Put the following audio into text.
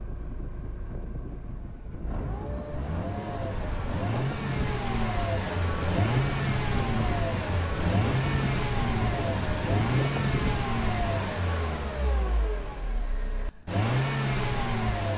(no speech)